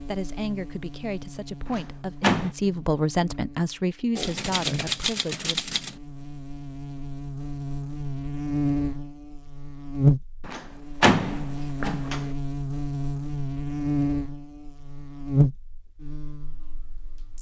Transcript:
that his anger could be carried to such a point of inconceivable resentment as to refuse his daughter a privilege